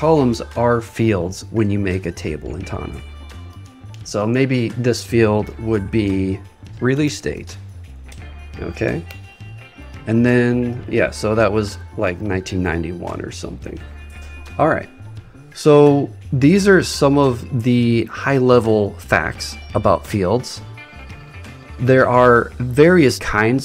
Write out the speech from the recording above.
Columns are fields when you make a table in Tano. So maybe this field would be release date. Okay. And then, yeah, so that was like 1991 or something. All right. So these are some of the high-level facts about fields. There are various kinds